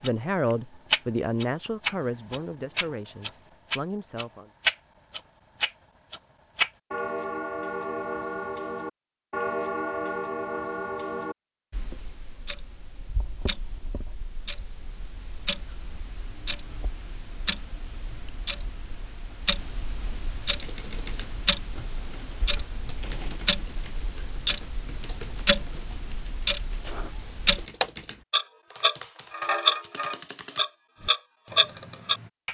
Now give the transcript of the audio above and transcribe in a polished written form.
Then Harold, with the unnatural courage born of desperation, flung himself on...